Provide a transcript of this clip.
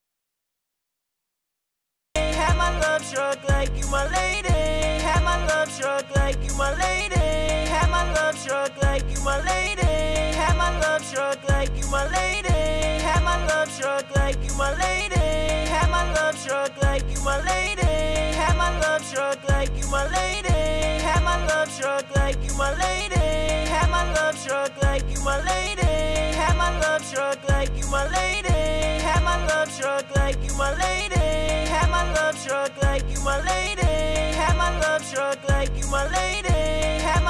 Have my love struck like you my lady. Have my love struck like you my lady. Have my love struck like you my lady. Have my love struck like you my lady. Have my love struck like you my lady. Have my love struck like you my lady. Have my love struck like you my lady. Have my love struck like you my lady. Have my love struck like you my lady. Have my love struck like you my lady. Have my love struck like you my lady. Have my love struck like you my lady. Have my love struck like you my lady.